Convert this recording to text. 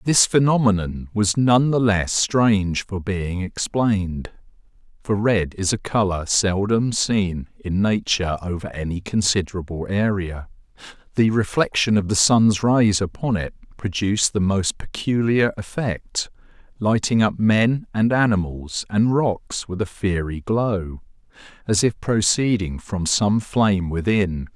This phenomenon was nonetheless strange for being explained, for red is a colour seldom seen in nature over any considerable area. The reflection of the sun's rays upon it produced the most peculiar effect, lighting up men and animals and rocks with a fiery glow, as if proceeding from some flame within,